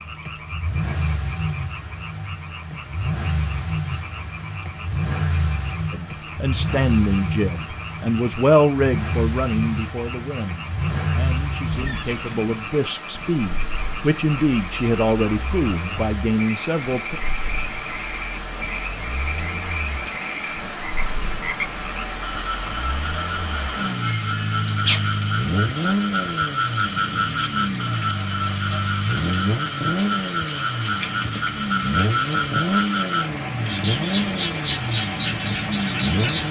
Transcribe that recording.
and standing jib, and was well rigged for running before the wind, and she seemed capable of brisk speed, which indeed she had already proved by gaining several